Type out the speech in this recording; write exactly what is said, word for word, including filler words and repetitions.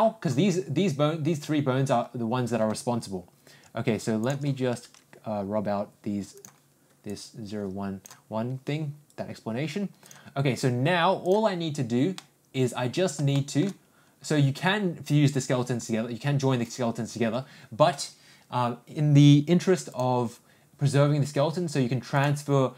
because these these bone these three bones are the ones that are responsible. Okay, so let me just uh, rub out these this zero one one thing, that explanation. Okay, so now all I need to do is I just need to. So you can fuse the skeletons together. You can join the skeletons together, but uh, in the interest of preserving the skeleton, so you can transfer